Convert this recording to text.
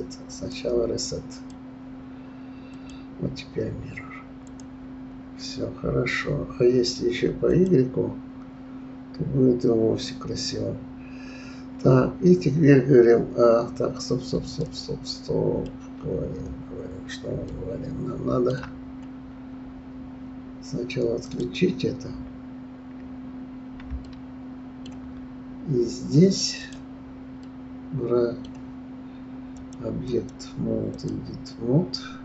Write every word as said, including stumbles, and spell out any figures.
Сначала reset. Вот теперь mirror. Все хорошо. А если еще по Y, то будет и вовсе красиво. Так, и теперь говорим, а, так, стоп, стоп, стоп, стоп, стоп. Говорим, говорим, что мы говорим. Нам надо сначала отключить это. И здесь брать объект mode, edit mode.